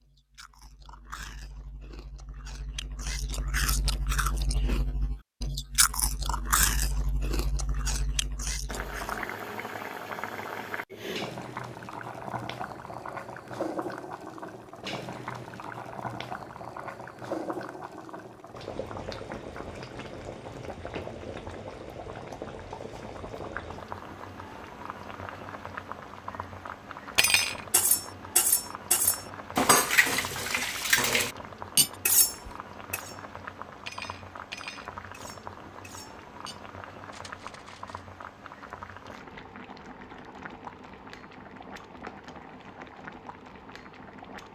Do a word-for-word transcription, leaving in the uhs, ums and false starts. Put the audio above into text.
(no speech)